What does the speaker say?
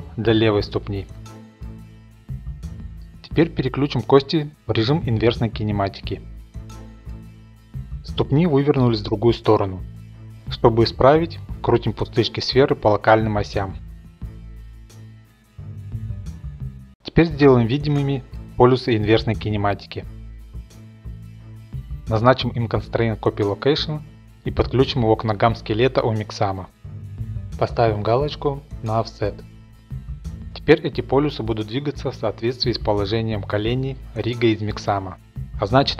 для левой ступни. Теперь переключим кости в режим инверсной кинематики. Ступни вывернулись в другую сторону. Чтобы исправить, крутим пустышки сферы по локальным осям. Теперь сделаем видимыми полюсы инверсной кинематики. Назначим им constraint copy location и подключим его к ногам скелета у Mixamo. Поставим галочку на Offset. Теперь эти полюсы будут двигаться в соответствии с положением коленей рига из Mixamo. А значит,